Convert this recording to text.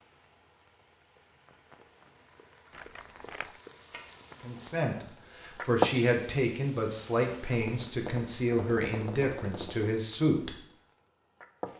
consent, for she had taken but slight pains to conceal her indifference to his suit.